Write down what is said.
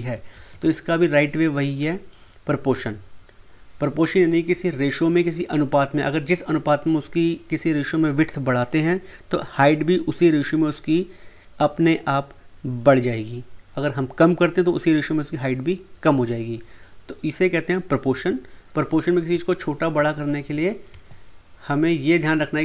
है, तो इसका भी राइट वे वही है, प्रपोर्शन। प्रपोर्शन यानी किसी रेशो में, किसी अनुपात में, अगर जिस अनुपात में उसकी किसी रेशो में विड्थ बढ़ाते हैं तो हाइट भी उसी रेशो में उसकी अपने आप बढ़ जाएगी। अगर हम कम करते हैं तो उसी रेशो में उसकी हाइट भी कम हो जाएगी। तो इसे कहते हैं प्रपोर्शन। प्रपोर्शन में किसी चीज़ को छोटा बड़ा करने के लिए हमें ये ध्यान रखना है